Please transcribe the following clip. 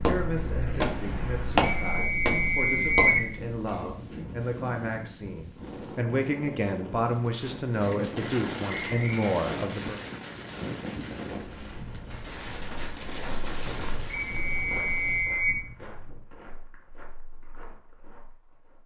nervous and Gatsby commits suicide for disappointment in love in the climax scene. And waking again, Bottom wishes to know if the Duke wants any more of the bird.